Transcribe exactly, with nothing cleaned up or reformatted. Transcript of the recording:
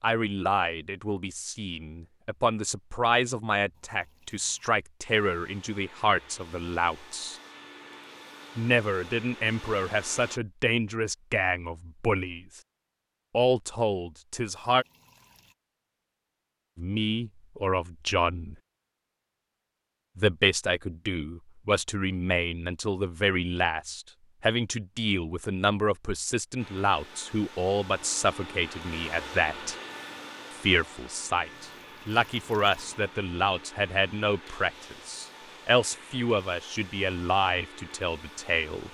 I relied, it will be seen, upon the surprise of my attack to strike terror into the hearts of the louts. Never did an emperor have such a dangerous gang of bullies. All told, 'tis hard me or of John. The best I could do was to remain until the very last, having to deal with a number of persistent louts who all but suffocated me at that fearful sight. Lucky for us that the louts had had no practice, else few of us should be alive to tell the tale.